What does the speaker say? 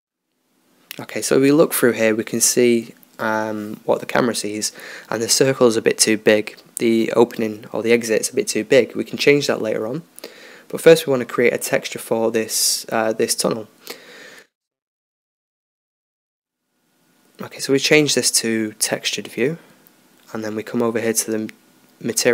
Okay, so we look through here, we can see what the camera sees, and the circle is a bit too big. The opening or the exit is a bit too big. We can change that later on, but first we want to create a texture for this this tunnel. Okay, so we change this to textured view, and then we come over here to the material